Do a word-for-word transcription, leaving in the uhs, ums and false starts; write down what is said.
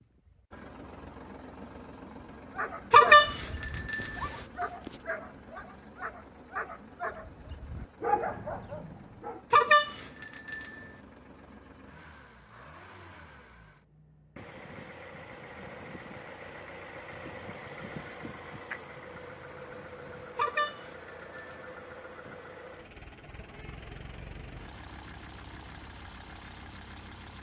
(no speech)